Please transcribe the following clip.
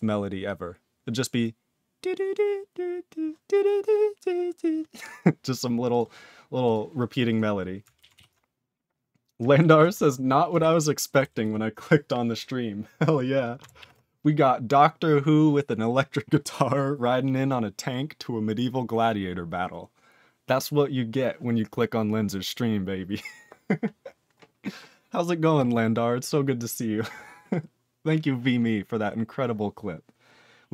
melody ever. It'd just be just some little repeating melody. Landar says, not what I was expecting when I clicked on the stream. Hell yeah. We got Doctor Who with an electric guitar riding in on a tank to a medieval gladiator battle. That's what you get when you click on Lenz's stream, baby. How's it going, Landar? It's so good to see you. Thank you, VMe, for that incredible clip.